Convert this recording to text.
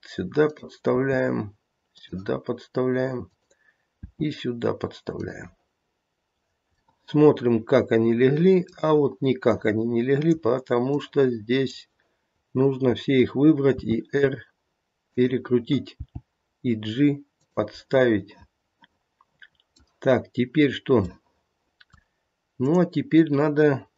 сюда подставляем, и сюда подставляем. Смотрим, как они легли, а вот никак они не легли, потому что здесь нужно все их выбрать и R перекрутить, и G подставить. Так, теперь что? Ну а теперь надо